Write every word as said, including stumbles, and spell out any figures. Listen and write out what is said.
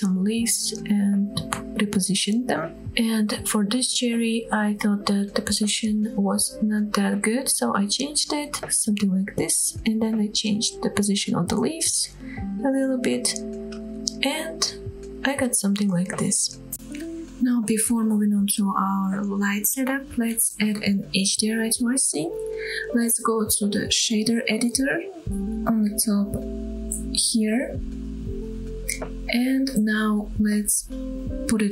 some lists and repositioned them. And for this cherry, I thought that the position was not that good, so I changed it, something like this, and then I changed the position of the leaves a little bit, and I got something like this. Now, before moving on to our light setup, let's add an H D R I to our scene. Let's go to the shader editor on the top here, and now let's put it